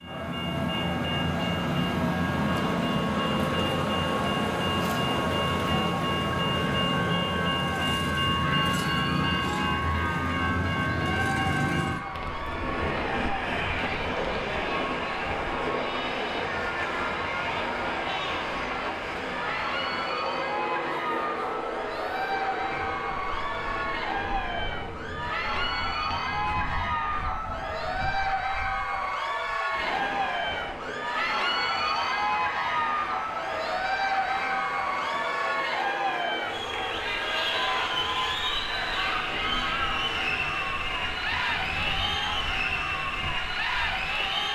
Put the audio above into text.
(no speech)